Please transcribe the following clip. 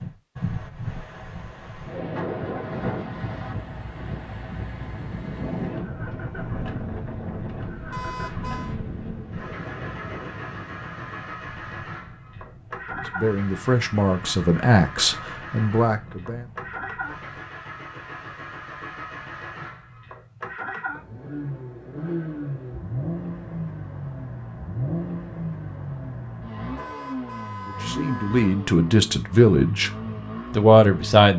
bearing the fresh marks of an axe and black abandon. Which seemed to lead to a distant village. The water beside